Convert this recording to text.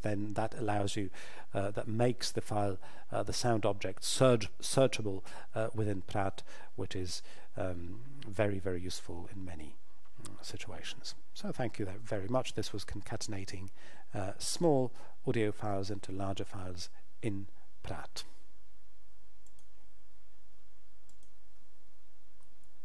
then that allows you, that makes the file, the sound object, searchable within Praat, which is very, very useful in many situations. So thank you very much. This was concatenating small audio files into larger files in Praat.